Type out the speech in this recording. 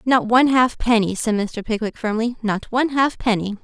"Not 1/2 penny," said Mr. Pickwick firmly. "Not 1/2 penny."